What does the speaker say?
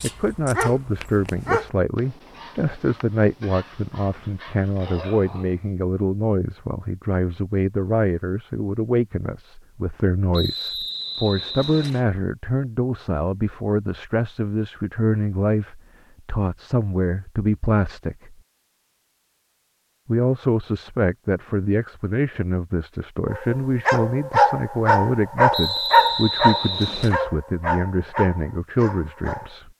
It could not help disturbing it slightly, just as the night watchman often cannot avoid making a little noise while he drives away the rioters who would awaken us with their noise. For stubborn matter turned docile before the stress of this returning life, taught somewhere to be plastic. We also suspect that for the explanation of this distortion, we shall need the psychoanalytic method, which we could dispense with in the understanding of children's dreams.